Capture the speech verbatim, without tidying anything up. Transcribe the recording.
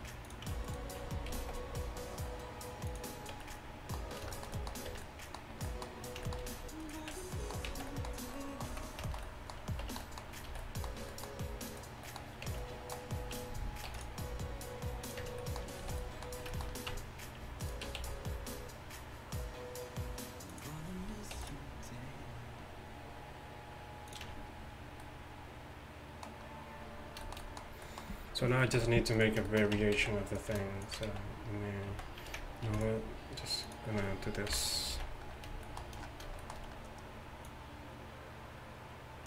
So now I just need to make a variation of the thing. So you know what? Just gonna do this.